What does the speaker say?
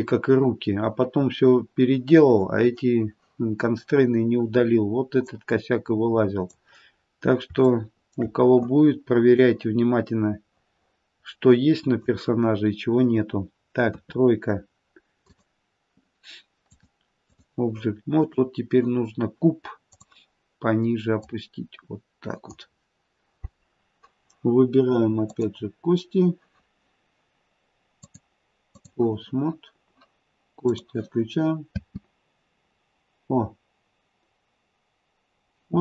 как и руки, а потом все переделал, а эти констрейны не удалил. Вот этот косяк и вылазил. Так что у кого будет, проверяйте внимательно, что есть на персонаже и чего нету. Так, тройка. Object Mode. Вот теперь нужно куб пониже опустить. Вот так вот. Выбираем опять же кости. Close Mode. Кости отключаем. О,